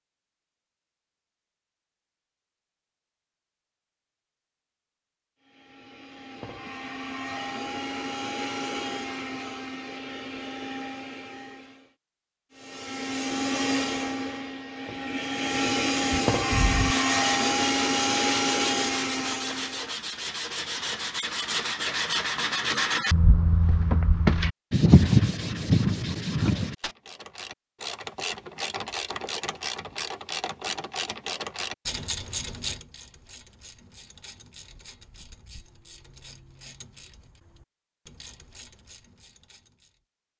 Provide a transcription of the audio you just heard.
(no speech)